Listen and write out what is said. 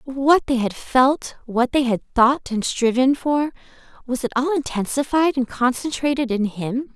What they had felt, what they had thought and striven for, was it all intensified and concentrated in him?